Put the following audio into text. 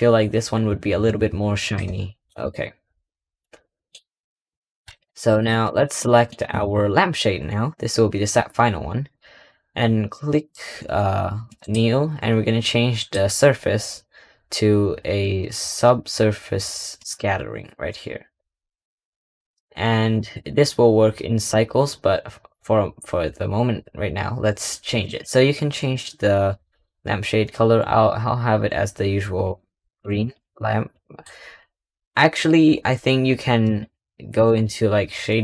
feel like this one would be a little bit more shiny. Okay. So now let's select our lampshade now. This will be the final one. And click Neo, and we're going to change the surface to a subsurface scattering right here. And this will work in cycles, but for the moment right now, let's change it. So you can change the lampshade color. I'll have it as the usual green lamp. Actually, I think you can go into like shade